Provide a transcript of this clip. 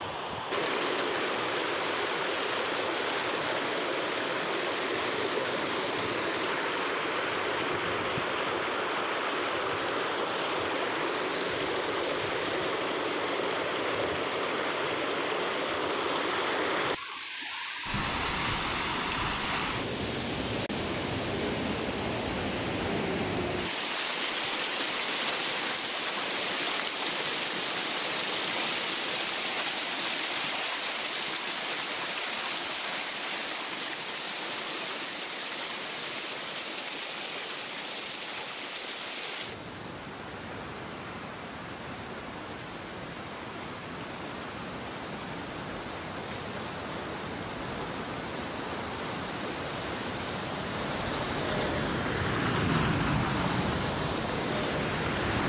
(no speech)